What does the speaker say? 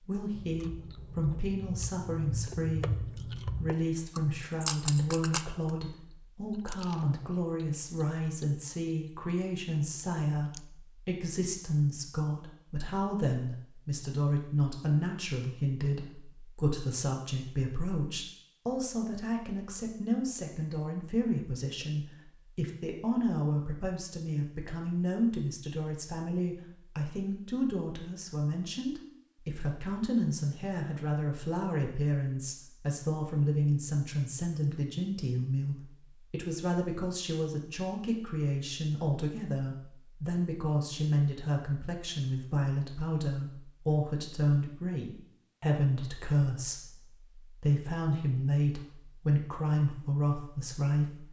Will he, from penal sufferings free, released from shroud and wormy clod, all calm and glorious rise and see creation's sire, existence God? But how then, Mr. Dorrit not unnaturally hinted, could the subject be approached? Also that I can accept no second or inferior position. If the honour were proposed to me of becoming known to Mr. Dorrit's family, I think 2 daughters were mentioned. If her countenance and hair had rather a flowery appearance, as though from living in some transcendently genteel mill, it was rather because she was a chalky creation altogether, than because she mended her complexion with violet powder, or had turned grey. Heaven did curse. They found him late, when crime for wrath was rife,